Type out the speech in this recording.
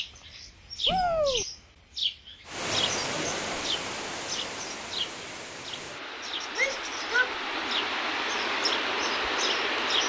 (no speech)